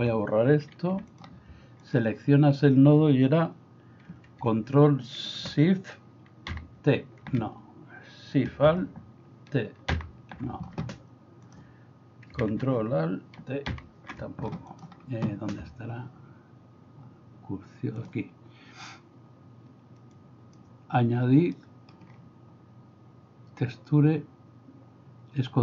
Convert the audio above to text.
Voy a borrar esto. Seleccionas el nodo y era Control Shift T. No. Shift Alt T. No. Control Alt T. Tampoco. ¿Dónde estará? Cursión aquí. Añadir texture.